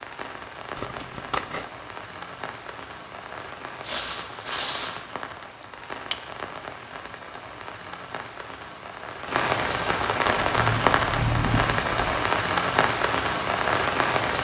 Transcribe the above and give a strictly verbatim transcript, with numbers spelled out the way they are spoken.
(no speech)